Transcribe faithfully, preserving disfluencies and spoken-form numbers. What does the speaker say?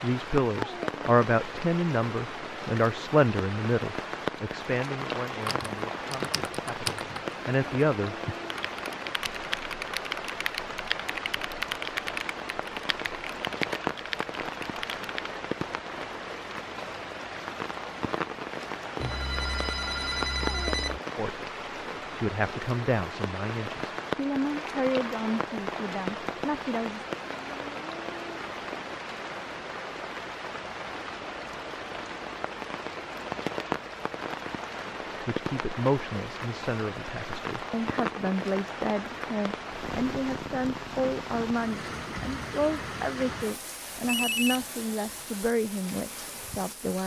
These pillars are about ten in number and are slender in the middle, expanding at one end into a concave capital, and at the other court. She would have to come down some nine inches. Philemon hurried on to them. Nakira was which keep it motionless in the center of the tapestry. My husband lays dead here, and we have spent all our money and sold everything, and I have nothing left to bury him with, sobbed the wife.